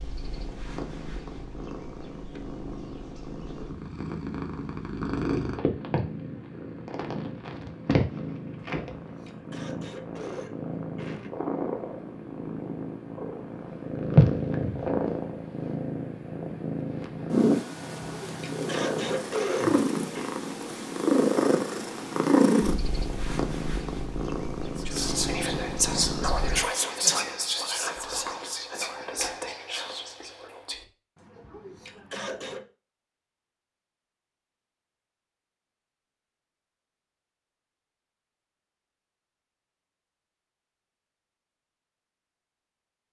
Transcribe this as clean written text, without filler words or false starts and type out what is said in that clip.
(no speech)